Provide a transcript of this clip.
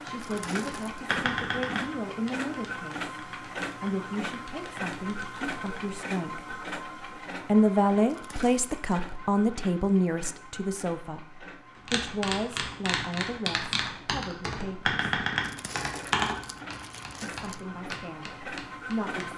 She said you would have to spend a great deal in the murder case, and that you should take something to keep up your strength. And the valet placed the cup on the table nearest to the sofa, which was, like all the rest, covered with papers. Something like that. Not exactly.